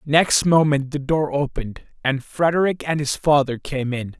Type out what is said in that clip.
Next moment the door opened, and Frederick and his father came in.